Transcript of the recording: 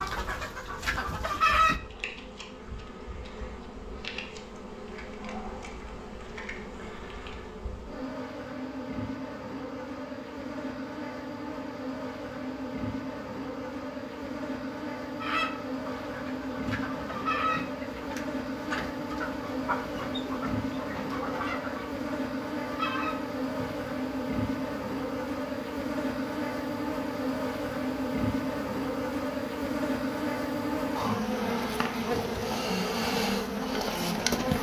(no speech)